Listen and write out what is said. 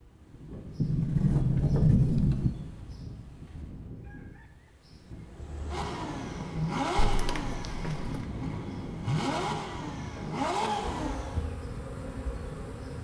(no speech)